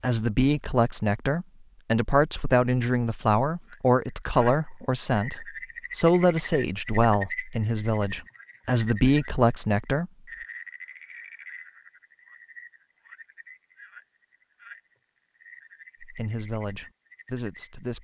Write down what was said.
as the bee collects nectar and departs without injuring the flower or its color or scent, so let a sage dwell in his village. As the bee collects nectar in his village. Visits to this